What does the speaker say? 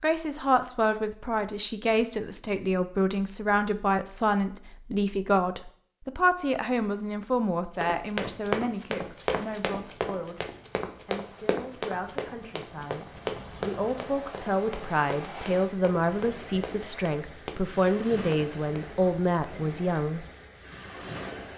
Grace's heart swelled with pride as she gazed at the stately old building surrounded by its silent, leafy garden. The party at home was an informal affair in which there were many cooks, but no broth boiled. And still, throughout the countryside, the old folks tell with pride tales of the marvelous feats of strength performed in the days when "Old Matt was young."